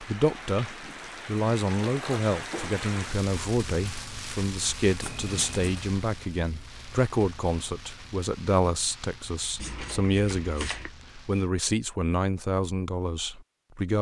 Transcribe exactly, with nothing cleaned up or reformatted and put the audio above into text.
The Doctor relies on local help for getting the pianoforte from the skid to the stage and back again. Record concert was at Dallas, Texas, some years ago, when the receipts were nine thousand dollars.